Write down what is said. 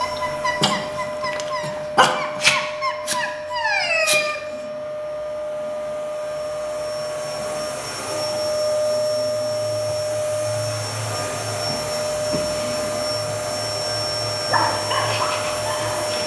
(no speech)